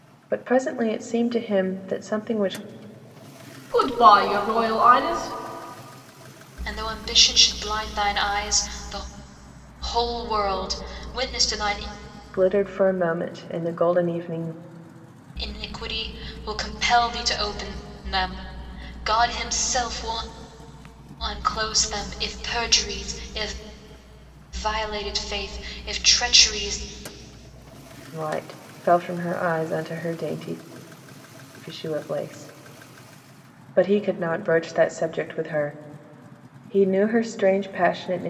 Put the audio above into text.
But presently it seemed to him that something which... Goodbye, your Royal Highness. And though ambition should blind thine eyes, the whole world, witness to thine... glittered for a moment in the golden evening. Iniquity will compel thee to open them. God himself will unclose them if perjuries, if violated faith, if treacheries... Light fell from her eyes onto her dainty fichu of lace. But he could not broach that subject with her. He knew her strange passionate